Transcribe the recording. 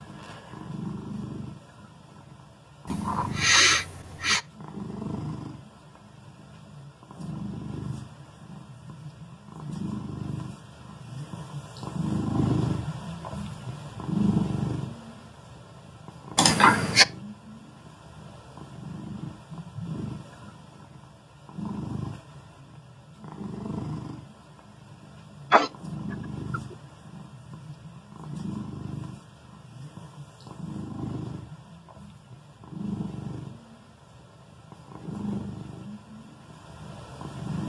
(no speech)